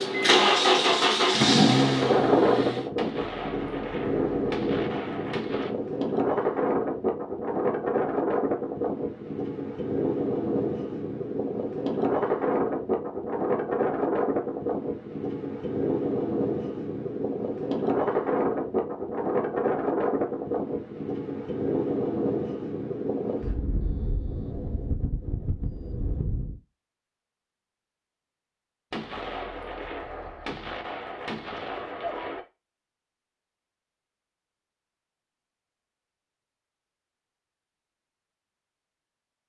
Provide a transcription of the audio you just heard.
(no speech)